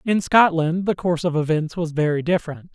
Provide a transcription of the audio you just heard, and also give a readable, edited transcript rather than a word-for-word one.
In Scotland, the course of events was very different.